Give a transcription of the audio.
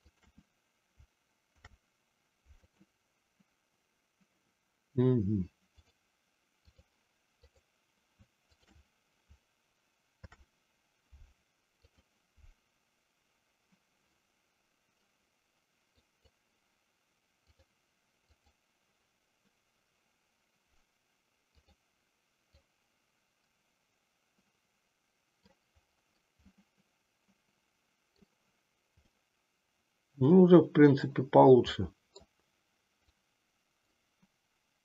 Mhm. Ну, уже, в принципе, получше.